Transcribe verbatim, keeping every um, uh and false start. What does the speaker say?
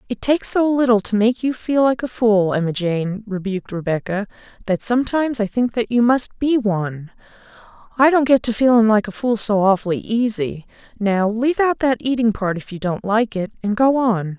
It takes so little to make you feel like a fool, Emma Jane rebuked Rebecca, that sometimes I think that you must be one. I don't get to feeling like a fool so awfully easy. Now, leave out that eating part if you don't like it, and go on.